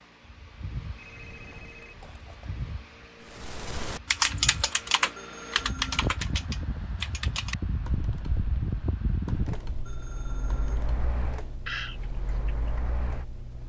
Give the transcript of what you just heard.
(no speech)